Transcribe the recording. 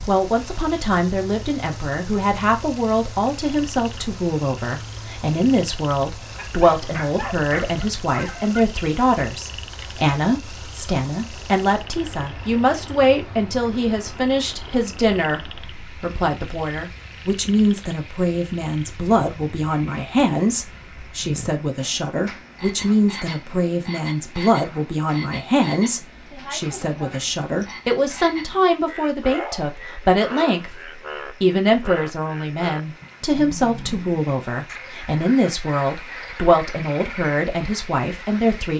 Well, once upon a time there lived an emperor who had half a world all to himself to rule over, and in this world dwelt an old herd and his wife and their 3 daughters, Anna, Stana, and Laptitza. "You must wait until he has finished his dinner," replied the porter. "Which means that a brave man's blood will be on my hands," she said with a shudder. "Which means that a brave man's blood will be on my hands," she said with a shudder. It was some time before the bait took, but at length, even emperors are only men, to himself to rule over, and in this world dwelt an old herd and his wife and their 3